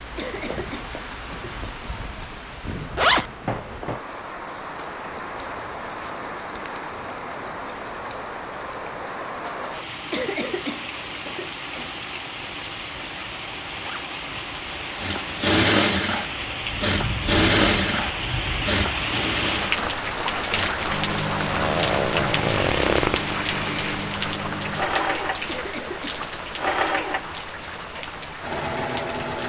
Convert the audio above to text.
(no speech)